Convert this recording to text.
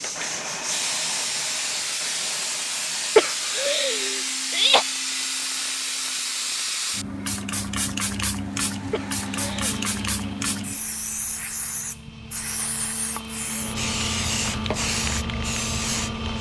(no speech)